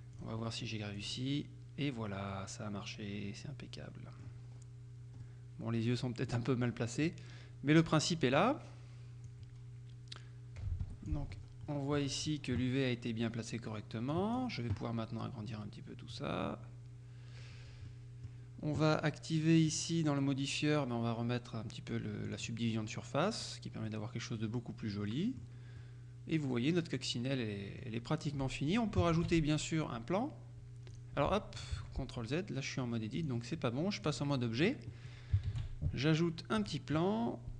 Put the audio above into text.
On va voir si j'ai réussi. Et voilà, ça a marché, c'est impeccable. Bon, les yeux sont peut-être un peu mal placés, mais le principe est là. Donc, on voit ici que l'UV a été bien placé correctement. Je vais pouvoir maintenant agrandir un petit peu tout ça. On va activer ici dans le modifieur, on va remettre un petit peu la subdivision de surface, qui permet d'avoir quelque chose de beaucoup plus joli. Et vous voyez, notre coccinelle, elle est pratiquement finie. On peut rajouter bien sûr un plan. Alors hop, CTRL Z, là je suis en mode edit, donc c'est pas bon. Je passe en mode objet. J'ajoute un petit plan.